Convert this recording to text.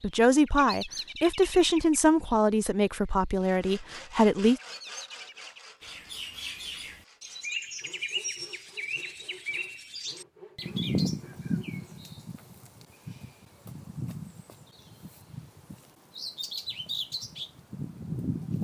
Josie Pye, if deficient in some qualities that make for popularity, had at least...